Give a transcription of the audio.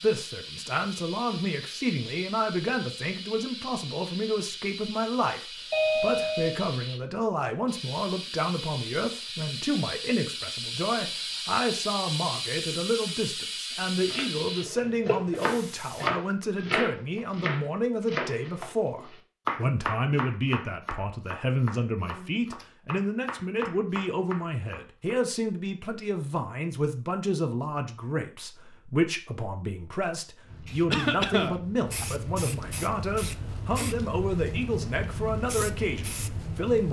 This circumstance alarmed me exceedingly, and I began to think it was impossible for me to escape with my life. But, recovering a little, I once more looked down upon the earth, and to my inexpressible joy, I saw Margate at a little distance, and the eagle descending on the old tower whence it had carried me on the morning of the day before. One time it would be at that part of the heavens under my feet, and in the next minute would be over my head. Here seemed to be plenty of vines with bunches of large grapes, which, upon being pressed, yielded nothing but milk, with one of my garters hung them over the eagle's neck for another occasion, filling